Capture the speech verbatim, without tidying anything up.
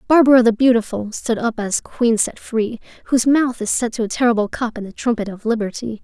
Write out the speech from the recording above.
Barbara the Beautiful stood up as queen set free, whose mouth is set to a terrible cup and the trumpet of liberty.